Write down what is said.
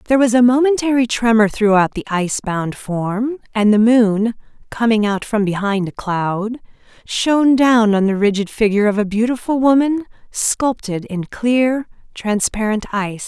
There was a momentary tremor throughout the ice-bound form, and the moon, coming out from behind a cloud, shone down on the rigid figure of a beautiful woman sculpted in clear, transparent ice.